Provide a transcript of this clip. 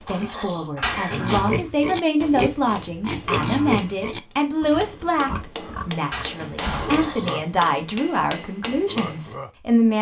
Thenceforward, as long as they remained in those lodgings, Anna mended and Louis blacked. Naturally, Anthony and I drew our conclusions. In the